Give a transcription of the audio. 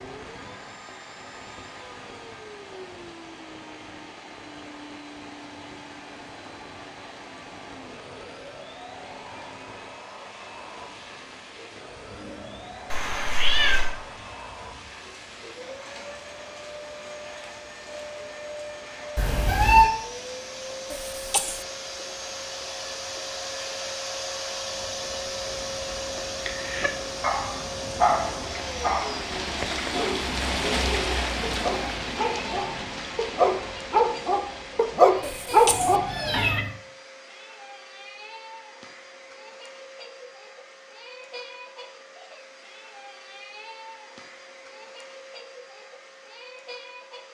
(no speech)